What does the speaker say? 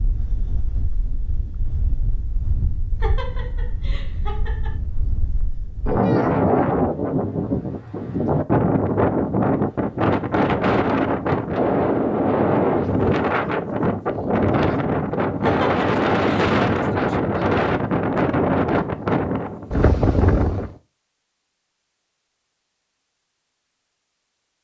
(no speech)